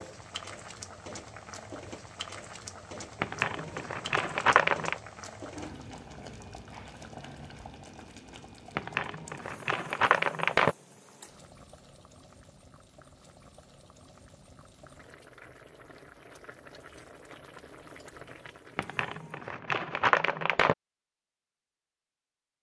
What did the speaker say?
(no speech)